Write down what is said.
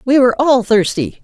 We were all thirsty.